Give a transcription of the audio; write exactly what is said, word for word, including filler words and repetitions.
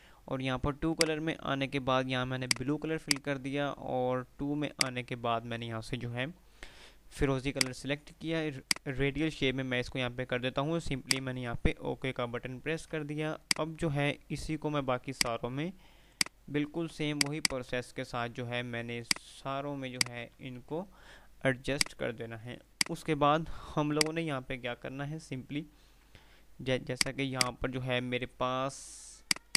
और यहाँ पर टू कलर में आने के बाद यहाँ मैंने ब्लू कलर फिल कर दिया और टू में आने के बाद मैंने यहाँ से जो है फिरोज़ी कलर सिलेक्ट किया। रेडियल शेप में मैं इसको यहाँ पे कर देता हूँ। सिंपली मैंने यहाँ पे ओके का बटन प्रेस कर दिया। अब जो है इसी को मैं बाकी सारों में बिल्कुल सेम वही प्रोसेस के साथ जो है मैंने सारों में जो है इनको एडजस्ट कर देना है। उसके बाद हम लोगों ने यहाँ पे क्या करना है, सिंपली जैसा कि यहाँ पर जो है मेरे पास